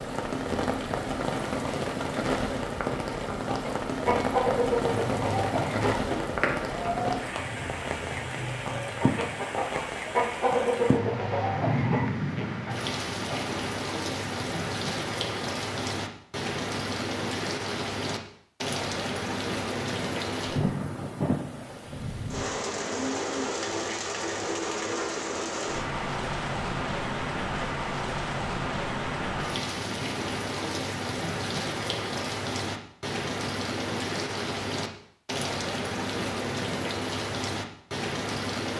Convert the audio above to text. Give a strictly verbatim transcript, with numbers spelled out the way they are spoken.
(no speech)